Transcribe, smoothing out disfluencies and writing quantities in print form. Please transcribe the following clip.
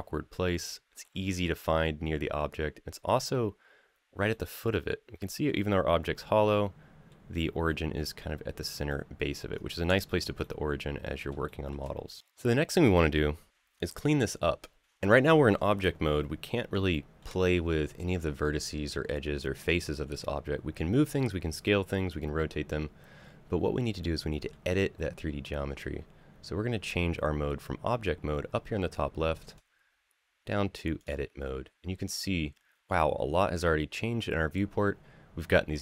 awkward place. It's easy to find near the object. It's also right at the foot of it. You can see, even though our object's hollow, the origin is kind of at the center base of it, which is a nice place to put the origin as you're working on models. So the next thing we want to do is clean this up. And right now we're in object mode. We can't really play with any of the vertices or edges or faces of this object. We can move things, we can scale things, we can rotate them. But what we need to do is we need to edit that 3D geometry. So we're going to change our mode from object mode up here in the top left down to edit mode. And you can see, wow, a lot has already changed in our viewport. We've gotten these